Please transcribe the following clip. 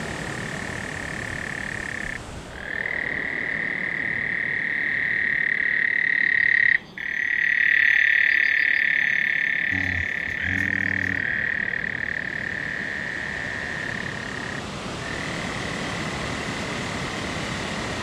(no speech)